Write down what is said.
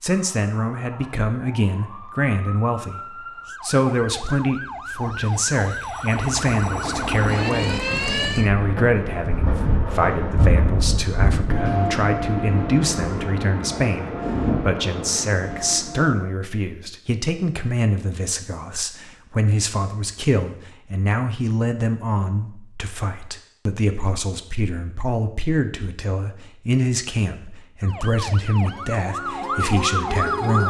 Since then, Rome had become, again, grand and wealthy, so there was plenty for Genseric and his Vandals to carry away. He now regretted having invited the Vandals to Africa and tried to induce them to return to Spain, but Genseric sternly refused. He had taken command of the Visigoths when his father was killed, and now he led them on to fight. But the apostles Peter and Paul appeared to Attila in his camp and threatened him with death if he should attack Rome.